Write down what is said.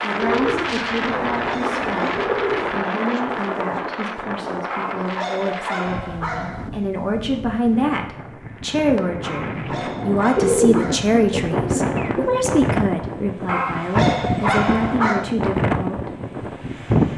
Arouse the beautiful peaceful, and hanging from Baptist parcels before the whole excited family. And an orchard behind that. Cherry orchard. You ought to see the cherry trees. Of course we could, replied Violet, as if nothing were too difficult.